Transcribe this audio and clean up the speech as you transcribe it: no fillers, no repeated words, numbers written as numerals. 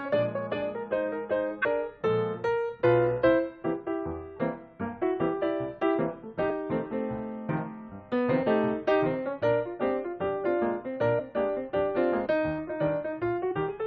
(no speech)